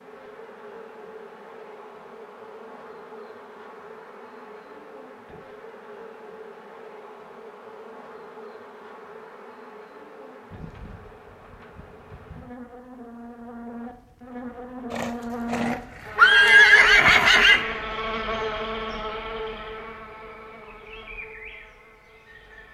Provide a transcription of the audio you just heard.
(no speech)